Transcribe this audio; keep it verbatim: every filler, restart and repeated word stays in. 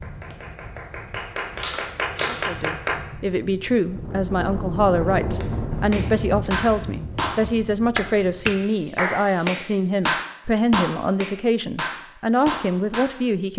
If it be true, as my Uncle Harlow writes, and as Betty often tells me, that he is as much afraid of seeing me as I am of seeing him, apprehend him on this occasion, and ask him with what view he